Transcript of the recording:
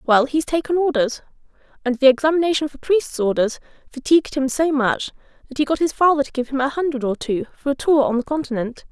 Well, he's taken orders, and the examination for priest's orders fatigued him so much that he got his father to give him 100 or 2 for a tour on the continent.